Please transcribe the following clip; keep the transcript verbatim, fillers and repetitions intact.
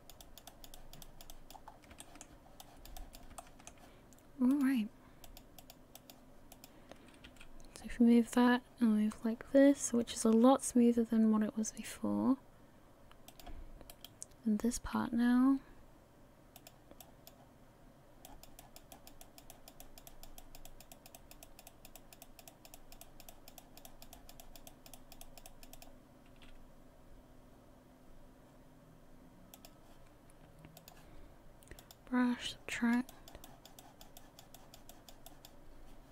Alright. So if we move that and move like this, which is a lot smoother than what it was before. And this part now. Brush, subtract.